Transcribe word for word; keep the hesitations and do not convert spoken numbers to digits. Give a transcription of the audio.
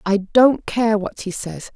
I don't care what he says.